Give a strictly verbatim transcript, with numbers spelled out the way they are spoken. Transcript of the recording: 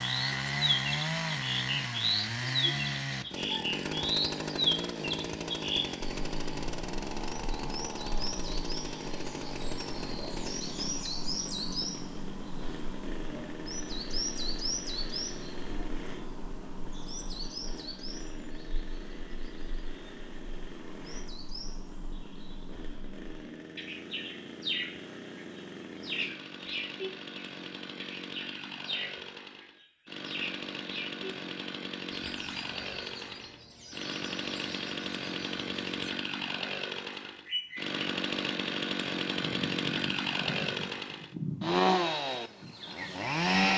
(no speech)